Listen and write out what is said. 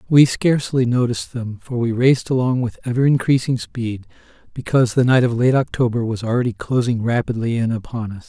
We scarcely noticed them, for we raced along with ever-increasing speed, because the night of late October was already closing rapidly in upon us.